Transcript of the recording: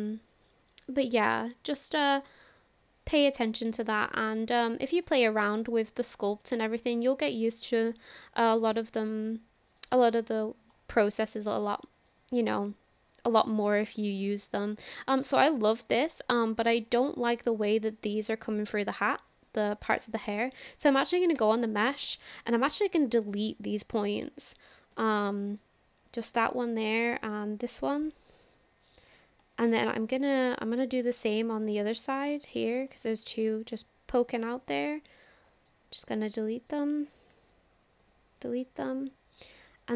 But yeah, just pay attention to that, and if you play around with the sculpts and everything, you'll get used to a lot of the processes a lot more if you use them. So I love this, but I don't like the way that these are coming through the hat, the parts of the hair. So I'm actually going to go on the mesh, and I'm actually going to delete these points, just that one there and this one. And then I'm gonna do the same on the other side here, because there's two just poking out there. Just gonna delete them, and